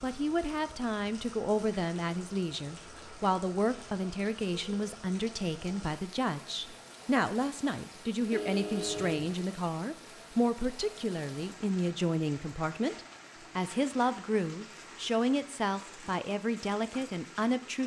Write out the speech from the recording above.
but he would have time to go over them at his leisure, while the work of interrogation was undertaken by the judge. Now, last night, did you hear anything strange in the car? More particularly in the adjoining compartment? As his love grew, showing itself by every delicate and unobtrusive